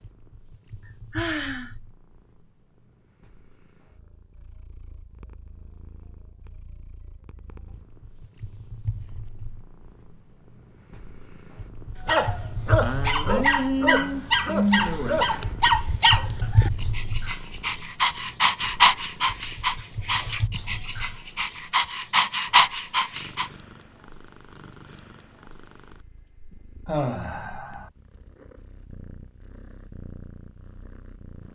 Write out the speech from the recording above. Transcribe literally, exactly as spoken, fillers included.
Ah.